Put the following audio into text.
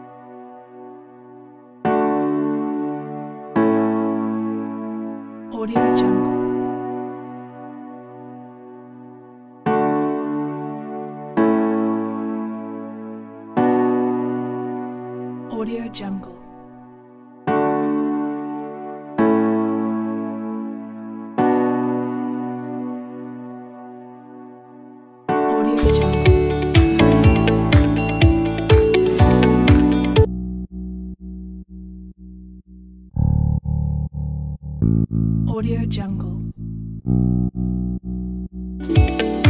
Audio Jungle. Audio Jungle. Audio Jungle. Audio Jungle.